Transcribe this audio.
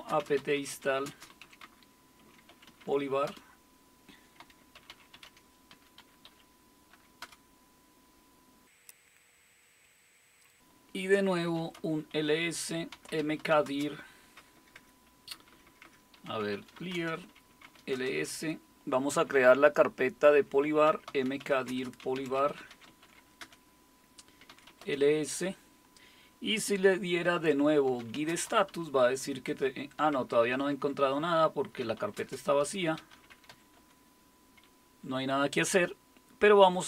apt install Polybar. Y de nuevo un ls mkdir, a ver, clear ls, vamos a crear la carpeta de Polybar, mkdir Polybar ls, y si le diera de nuevo git status va a decir que no, todavía no he encontrado nada porque la carpeta está vacía, no hay nada que hacer, pero vamos